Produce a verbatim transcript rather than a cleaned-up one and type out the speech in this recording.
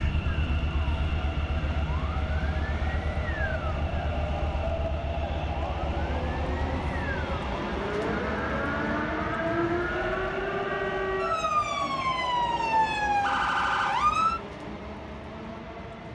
(no speech)